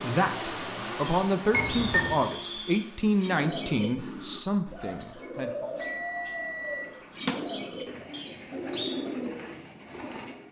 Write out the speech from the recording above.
that upon the 13th of August, 1819, something had fallen.